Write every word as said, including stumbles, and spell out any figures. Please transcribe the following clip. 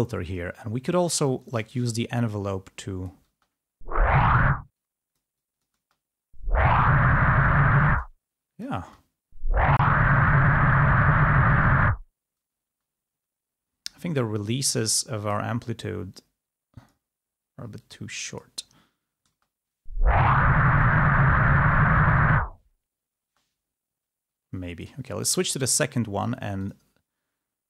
filter here, and we could also like use the envelope to yeah. I think the releases of our amplitude are a bit too short. Maybe. Okay, let's switch to the second one and